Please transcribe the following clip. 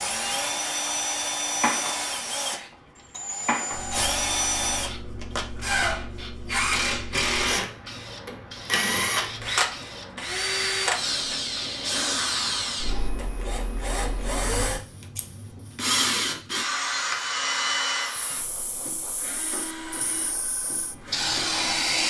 (no speech)